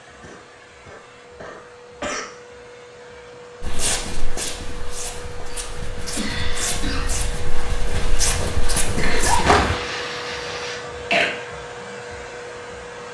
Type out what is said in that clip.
(no speech)